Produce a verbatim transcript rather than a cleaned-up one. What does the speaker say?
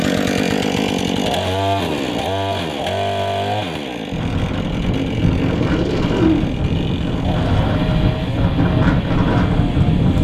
(no speech)